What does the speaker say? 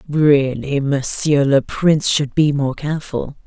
Really, Monsieur le Prince should be more careful.